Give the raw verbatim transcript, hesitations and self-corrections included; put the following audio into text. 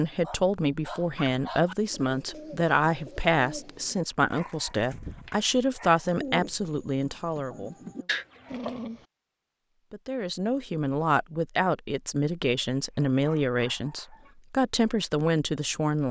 had told me beforehand of these months that I have passed since my uncle's death, I should have thought them absolutely intolerable. But there is no human lot without its mitigations and ameliorations. God tempers the wind to the shorn